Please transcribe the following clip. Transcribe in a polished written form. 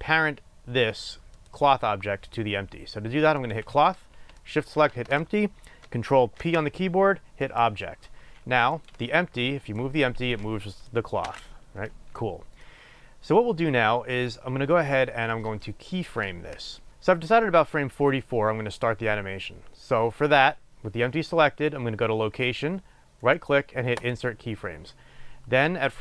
parent this cloth object to the empty. So to do that, I'm going to hit cloth, shift select, hit empty, control P on the keyboard, hit object. Now the empty, if you move the empty, it moves the cloth, right? Cool. So what we'll do now is I'm going to go ahead and I'm going to keyframe this. So I've decided about frame 44, I'm going to start the animation. So for that, with the empty selected, I'm going to go to location, right click and hit insert keyframes. Then at